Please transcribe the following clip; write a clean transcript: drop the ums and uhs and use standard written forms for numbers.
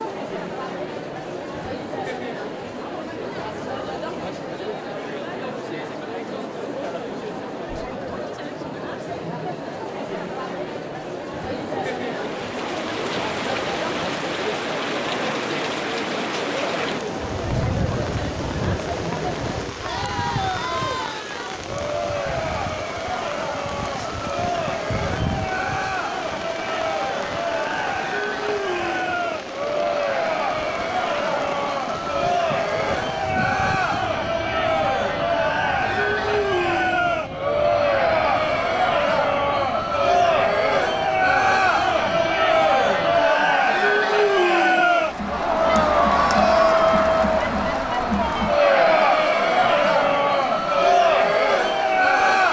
(no speech)